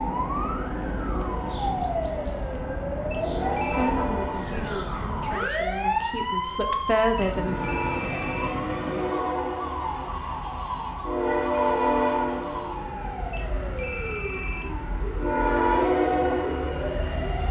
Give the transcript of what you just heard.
Looked further than